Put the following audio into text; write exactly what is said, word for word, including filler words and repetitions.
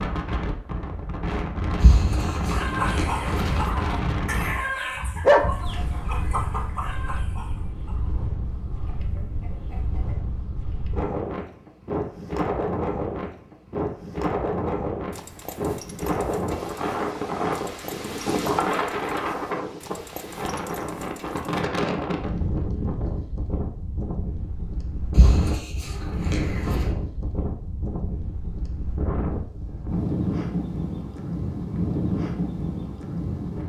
(no speech)